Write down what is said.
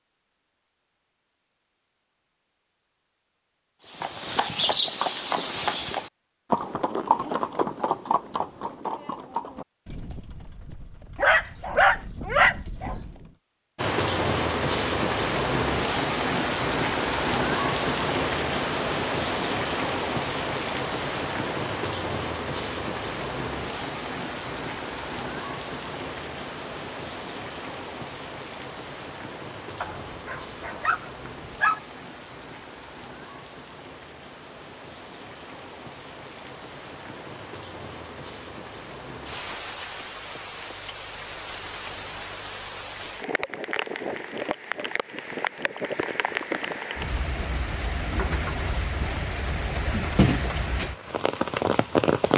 (no speech)